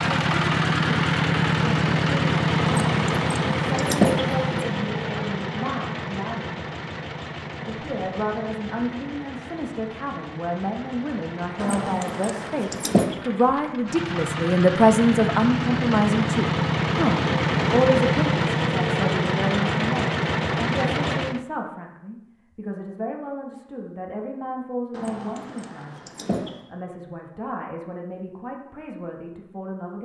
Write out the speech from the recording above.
Rather as an unclean and sinister cavern where men and women are held by adverse fates to writhe ridiculously in the presence of uncompromising truth. Or is it and justice himself, frankly, because it is very well understood that every man falls in love once in his life, unless his wife dies, when it may be quite praiseworthy to fall in love again.